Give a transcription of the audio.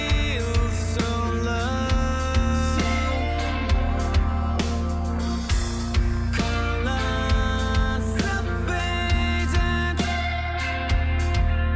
(no speech)